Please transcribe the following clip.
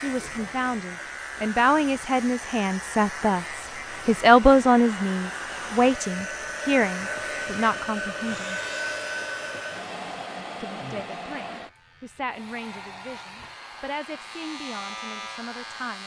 He was confounded, and bowing his head in his hands sat thus, his elbows on his knees, waiting, hearing, but not comprehending. To David Blaine, who sat in range of his vision, but as if seeing beyond him into some other time